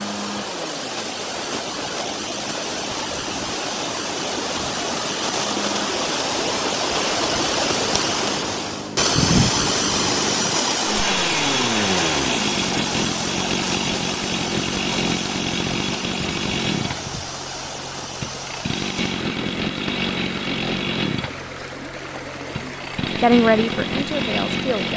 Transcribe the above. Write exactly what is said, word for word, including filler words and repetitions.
Getting ready for Intervale's field day.